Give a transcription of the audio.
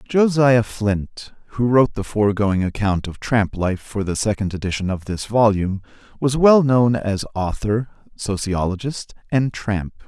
Josiah Flint, who wrote the foregoing account of tramp life for the second edition of this volume, was well known as author, sociologist, and tramp.